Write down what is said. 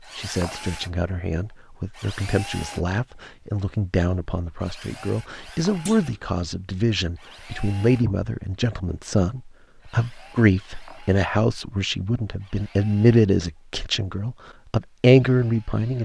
she said, stretching out her hand with a contemptuous laugh and looking down upon the prostrate girl, is a worthy cause of division between lady mother and gentleman's son, of grief in a house where she wouldn't have been admitted as a kitchen girl, of anger and repining